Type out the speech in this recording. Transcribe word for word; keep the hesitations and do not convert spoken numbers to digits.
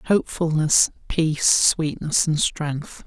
hopefulness, peace, sweetness and strength.